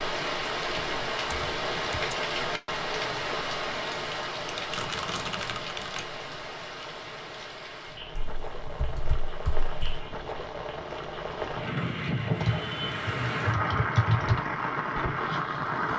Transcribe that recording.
(no speech)